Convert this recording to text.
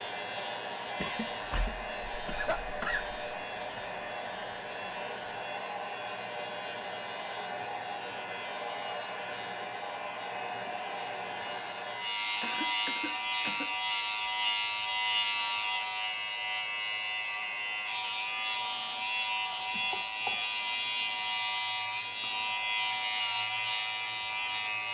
(no speech)